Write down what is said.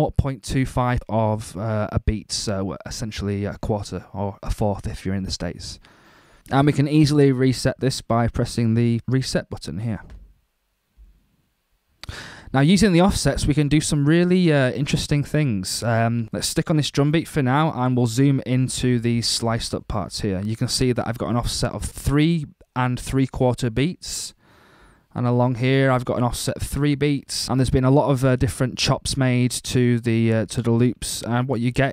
0.25 of a beat, so essentially a quarter or a fourth if you're in the States. And we can easily reset this by pressing the reset button here. Now, using the offsets, we can do some really interesting things. Let's stick on this drum beat for now, and we'll zoom into these sliced up parts here. You can see that I've got an offset of 3 3/4 beats. And along here, I've got an offset of 3 beats, and there's been a lot of different chops made to the loops. And what you get